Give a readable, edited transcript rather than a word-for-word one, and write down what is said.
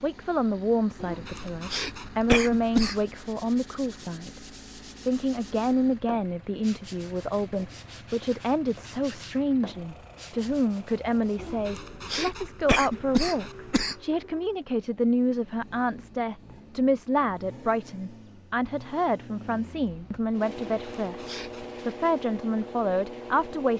Wakeful on the warm side of the pillow, Emily remained wakeful on the cool side, thinking again and again of the interview with Alban, which had ended so strangely. To whom could Emily say, "Let us go out for a walk"? She had communicated the news of her aunt's death to Miss Ladd at Brighton, and had heard from Francine. The gentleman went to bed first. The fair gentleman followed, after waiting